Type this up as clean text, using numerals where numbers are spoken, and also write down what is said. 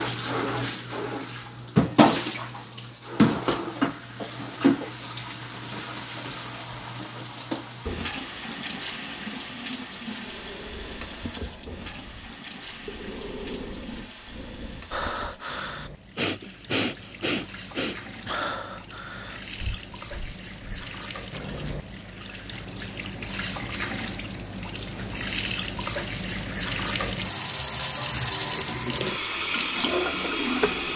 (no speech)